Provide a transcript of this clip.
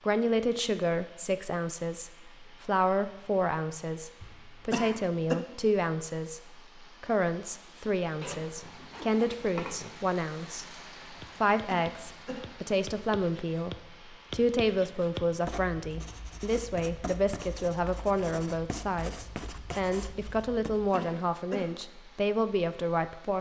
granulated sugar 6 ounces, flour 4 ounces, potato meal 2 ounces, currants 3 ounces, candied fruits 1 ounce, 5 eggs, a taste of lemon peel, 2 tablespoonfuls of brandy. This way the biscuits will have a corner on both sides, and if cut a little more than half an inch, they will be of the right proportion.